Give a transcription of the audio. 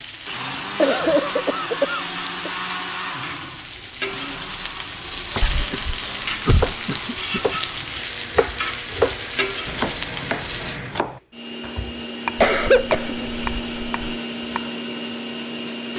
(no speech)